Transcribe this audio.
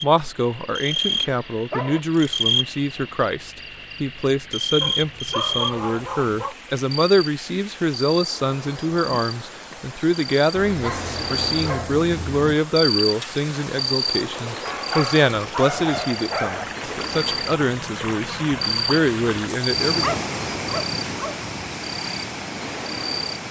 Moscow, our ancient capital, the New Jerusalem, receives her Christ. He placed a sudden emphasis on the word her. As a mother receives her zealous sons into her arms, and through the gathering mists, foreseeing the brilliant glory of thy rule, sings in exultation, Hosanna, blessed is he that cometh. Such utterances were received as very witty, and at every